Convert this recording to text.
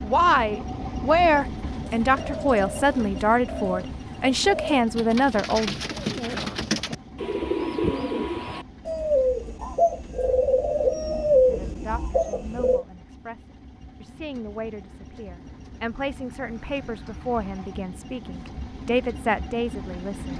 Why? Where? And Dr. Hoyle suddenly darted forward and shook hands with another old... The doctors were noble and expressive, foreseeing the waiter disappear, and placing certain papers before him began speaking. David sat dazedly listening.